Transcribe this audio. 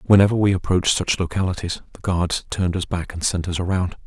Whenever we approached such localities, the guards turned us back and sent us around.